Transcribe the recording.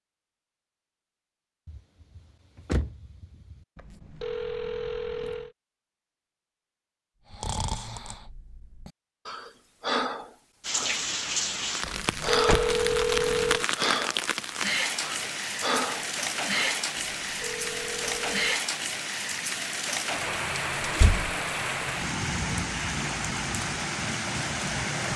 (no speech)